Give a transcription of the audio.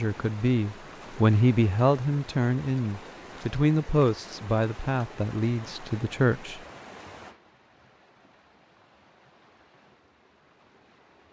could be, when he beheld him turn in between the posts by the path that leads to the church.